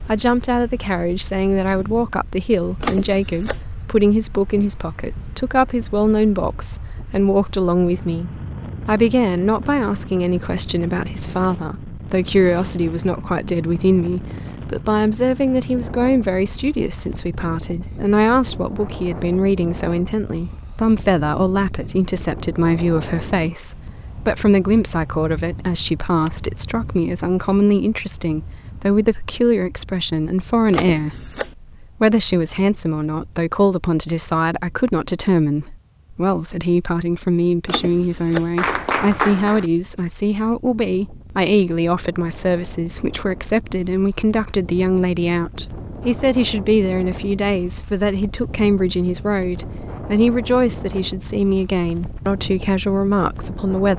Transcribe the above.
I jumped out of the carriage, saying that I would walk up the hill, and Jacob, putting his book in his pocket, took up his well-known box and walked along with me. I began, not by asking any question about his father, though curiosity was not quite dead within me, but by observing that he was grown very studious since we parted, and I asked what book he had been reading so intently. Thumbfeather or Lappet intercepted my view of her face, but from the glimpse I caught of it as she passed, it struck me as uncommonly interesting, though with a peculiar expression and foreign air. Whether she was handsome or not, though called upon to decide, I could not determine. "Well," said he, parting from me and pursuing his own way, "I see how it is, I see how it will be." I eagerly offered my services, which were accepted, and we conducted the young lady out. He said he should be there in a few days, for that he took Cambridge in his road, and he rejoiced that he should see me again. 1 or 2 casual remarks upon the weather